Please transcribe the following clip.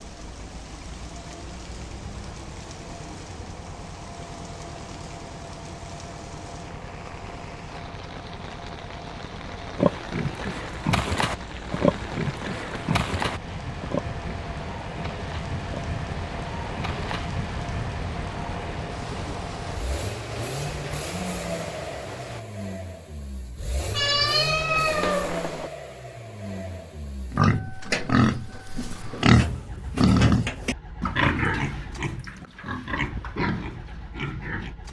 (no speech)